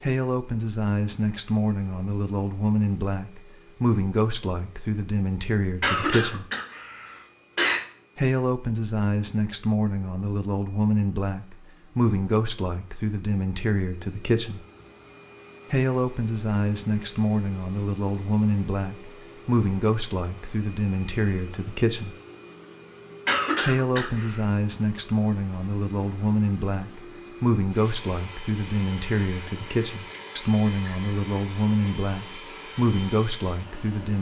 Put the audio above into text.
Hale opened his eyes next morning on the little old woman in black, moving ghost-like through the dim interior to the kitchen. Hale opened his eyes next morning on the little old woman in black, moving ghost-like through the dim interior to the kitchen. Hale opened his eyes next morning on the little old woman in black, moving ghost-like through the dim interior to the kitchen. Hale opened his eyes next morning on the little old woman in black, moving ghost-like through the dim interior to the kitchen. Next morning on the little old woman in black, moving ghost-like through the dim